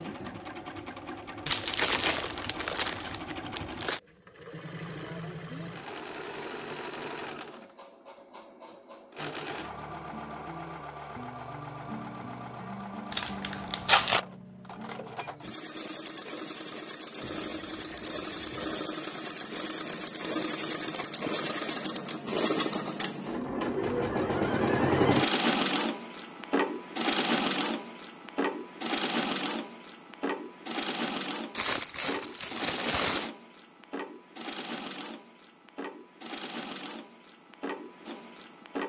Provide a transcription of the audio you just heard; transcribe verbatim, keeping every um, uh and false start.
(no speech)